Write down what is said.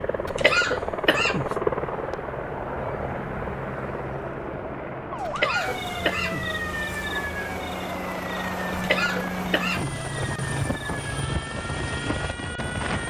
(no speech)